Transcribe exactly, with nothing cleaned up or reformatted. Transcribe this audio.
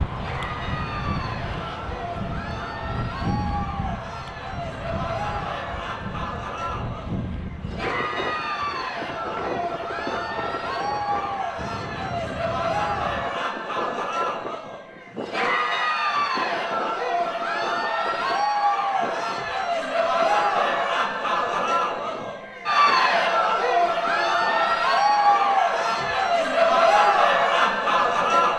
(no speech)